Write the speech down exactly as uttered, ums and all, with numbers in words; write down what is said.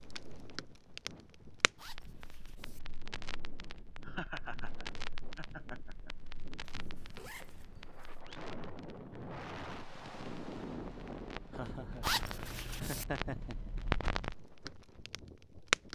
(no speech)